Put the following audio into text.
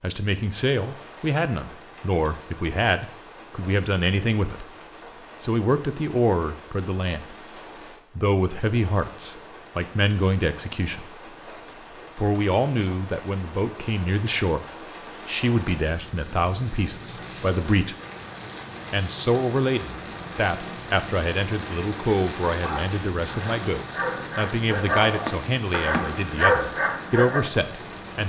As to making sail, we had none, nor, if we had, could we have done anything with it. So we worked at the oar toward the land, though with heavy hearts, like men going to execution. For we all knew that when the boat came near the shore, she would be dashed in 1,000 pieces by the breach, and so overladen that, after I had entered the little cove where I had landed the rest of my goods, not being able to guide it so handily as I did the other, it overset, and